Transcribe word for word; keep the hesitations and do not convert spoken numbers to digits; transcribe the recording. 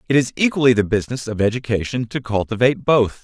It is equally the business of education to cultivate both.